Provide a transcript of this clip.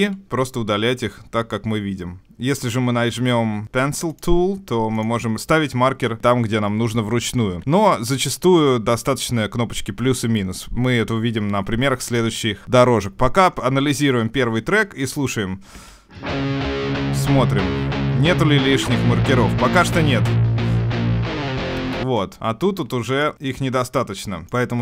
и просто удалять их так, как мы видим. Если же мы нажмем Pencil Tool, то мы можем ставить маркер там, где нам нужно вручную. Но зачастую достаточно кнопочки плюс и минус. Мы это увидим на примерах следующих дорожек. Пока анализируем первый трек и слушаем. Смотрим, нету ли лишних маркеров. Пока что нет. Вот. А тут уже их недостаточно. Поэтому